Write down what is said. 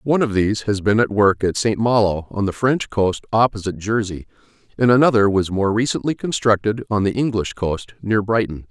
One of these has been at work at St. Malo on the French coast opposite Jersey, and another was more recently constructed on the English coast near Brighton.